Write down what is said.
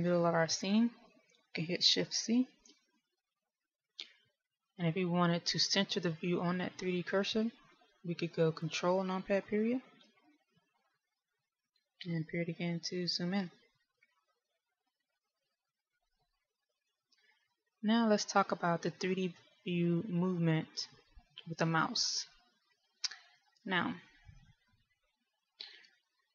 middle of our seam. You can hit Shift C. And if we wanted to center the view on that 3D cursor, we could go Control Numpad period. And period again to zoom in. Now let's talk about the 3D view movement with the mouse. Now,